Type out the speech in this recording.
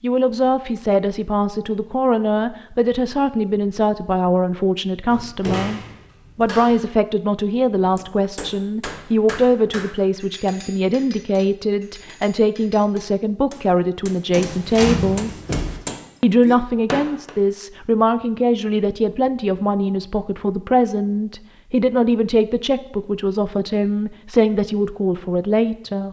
"You will observe," he said, as he passed it to the coroner, "that it has certainly been inserted by our unfortunate customer." But Bryce affected not to hear the last question. He walked over to the place which Campany had indicated, and taking down the second book carried it to an adjacent table. He drew nothing against this, remarking casually that he had plenty of money in his pocket for the present. He did not even take the cheque book which was offered him, saying that he would call for it later.